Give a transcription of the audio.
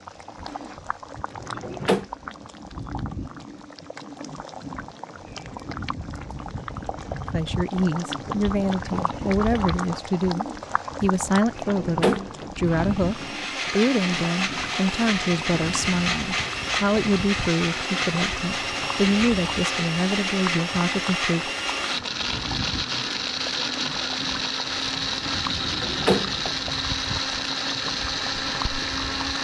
Place your ease, your vanity, or whatever it is to do. He was silent for a little, drew out a hook, threw it in again, and turned to his brother, smiling. How it would be proved, he could not think, but he knew that this would inevitably be a logical proof.